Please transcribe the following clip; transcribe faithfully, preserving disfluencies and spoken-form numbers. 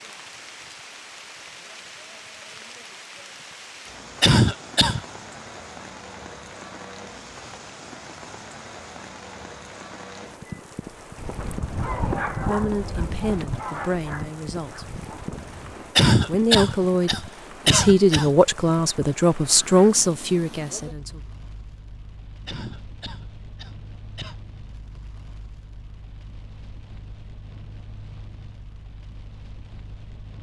Permanent impairment of the brain may result. When the alkaloid is heated in a watch glass with a drop of strong sulfuric acid until